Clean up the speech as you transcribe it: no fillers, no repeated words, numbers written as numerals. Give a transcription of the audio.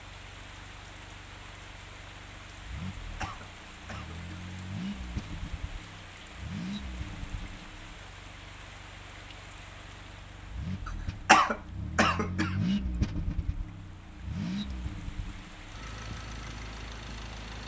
(no speech)